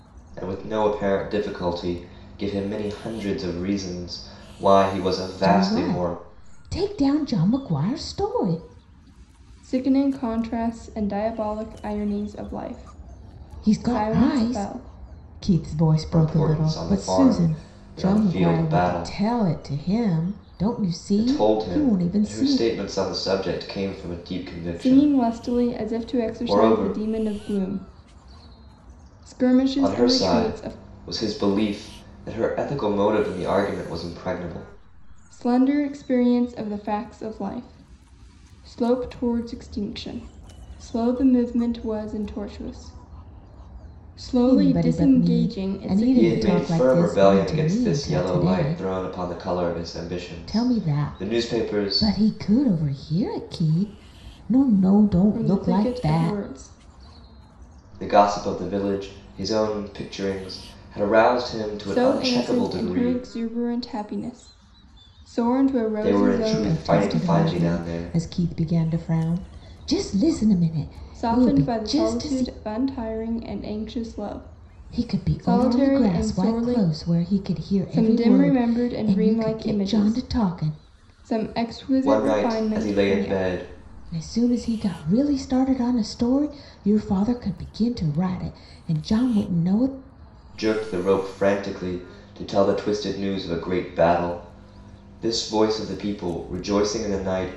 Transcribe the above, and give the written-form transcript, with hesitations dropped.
and with no apparent difficulty give him many hundreds of reasons why he was a vastly more... Take down John McGuire's story. Sickening contrasts and diabolic ironies of life. He's got eyes. Keith's voice broke a little, but Susan, John McGuire would tell it to him. Don't you see? I told him, he won't even see. Her statements on the subject came from a deep conviction. Singing lustily as if to exorcise the demon of gloom. Skirmishes on her side was his belief that her ethical motive in the argument was impregnable. Slender experience of the facts of life. Slope towards extinction. Slow the movement was and tortuous. Slowly disengaging its... He had made firm rebellion against this yellow light thrown upon the color of his ambitions. Tell me that. The newspapers... But he could overhear it, Keith. No, don't look like that. The gossip of the village, his own picturings, had aroused him to an uncheckable degree. In her exuberant happiness. Soar into a rosy zone. They were in truth fighting Feige down there. As Keith began to frown. Just listen a minute. Softened by the solitude of untiring and anxious love. He could be solitary over the grass, and right close, where he could hear every word. Some dim remembered and dreamlike images. John to talking. Some exquisite refinement. As he lay in bed. And as soon as he got really started on a story, your father could begin to write it, and John wouldn't know it. Jerked the rope frantically to tell the twisted news of a great battle. This voice of the people, rejoicing in the night,